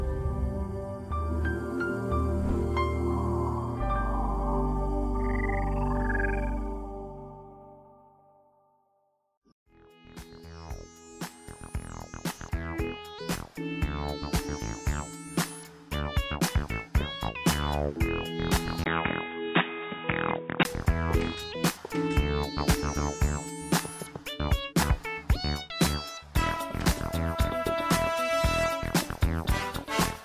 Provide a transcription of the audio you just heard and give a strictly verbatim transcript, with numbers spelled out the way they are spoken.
(no speech)